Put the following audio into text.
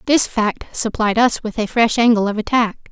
This fact supplied us with a fresh angle of attack.